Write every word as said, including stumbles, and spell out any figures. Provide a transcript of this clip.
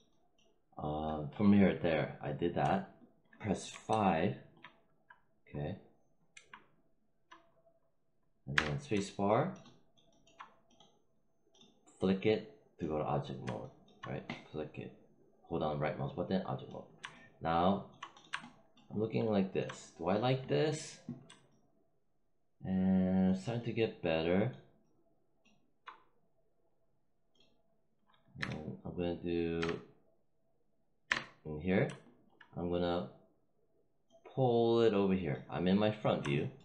uh, from here, there, I did that. Press five, okay, and then spacebar, flick it to go to object mode, right? Flick it, hold down right mouse button, object mode. Now, I'm looking like this. Do I like this? And it's starting to get better. And I'm gonna do in here, I'm gonna pull it over here. I'm in my front view.